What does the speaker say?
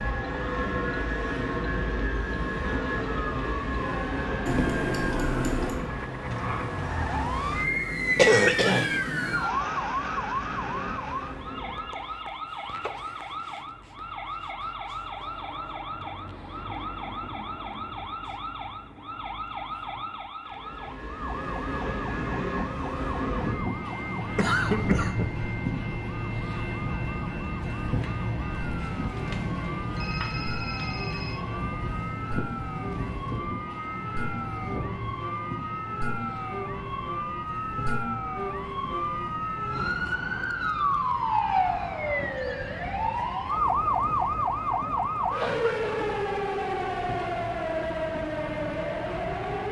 (no speech)